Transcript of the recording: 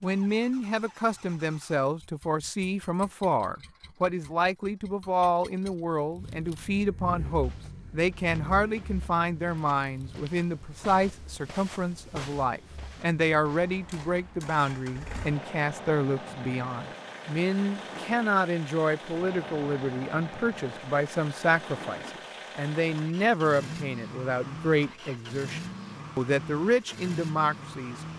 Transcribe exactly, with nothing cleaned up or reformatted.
When men have accustomed themselves to foresee from afar what is likely to befall in the world and to feed upon hopes, they can hardly confine their minds within the precise circumference of life, and they are ready to break the boundary and cast their looks beyond. Men cannot enjoy political liberty unpurchased by some sacrifices, and they never obtain it without great exertion. That the rich in democracies